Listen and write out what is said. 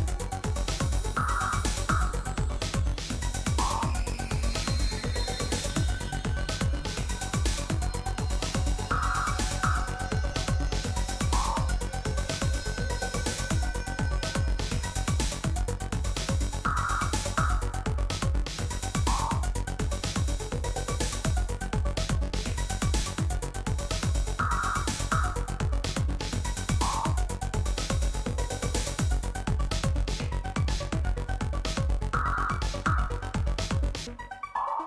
(no speech)